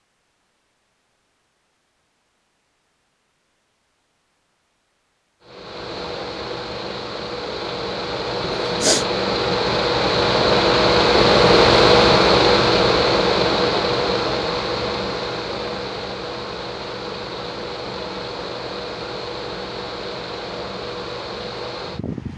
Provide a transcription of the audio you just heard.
(no speech)